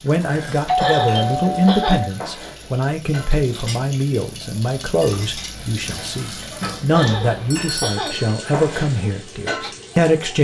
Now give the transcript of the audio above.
When I've got together a little independence, when I can pay for my meals and my clothes, you shall see. None that you dislike shall ever come here, dears.